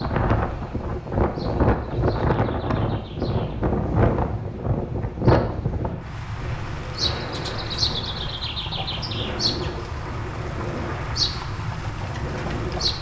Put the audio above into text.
(no speech)